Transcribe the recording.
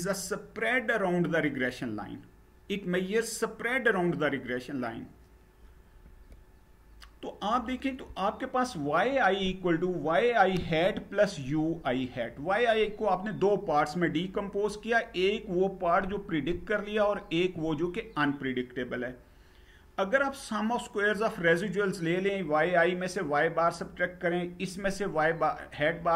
a spread around the regression line. एक measure spread around the regression line. तो आप देखें तो आपके पास yi equal to yi hat plus ui hat. yi को आपने दो पार्ट्स में डिकम्पोज किया, एक वो पार्ट जो प्रिडिक्ट कर लिया और एक वो जो कि अनप्रिडिक्टेबल है. अगर आप सम ऑफ स्क्वायर्स ऑफ रेजिडुअल्स ले लें, yi में से y बार सब्ट्रैक्ट करें, इसमें से y हैट बार